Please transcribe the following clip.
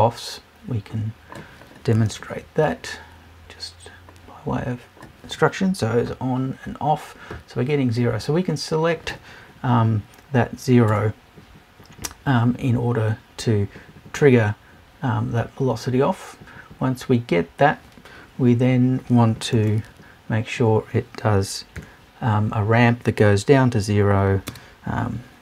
offs, we can demonstrate that just by way of instruction. So it's on and off, so we're getting 0. So we can select that 0 in order to trigger that velocity off. Once we get that, we then want to make sure it does a ramp that goes down to 0